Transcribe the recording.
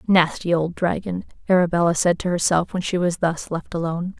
"Nasty old dragon," Arabella said to herself when she was thus left alone.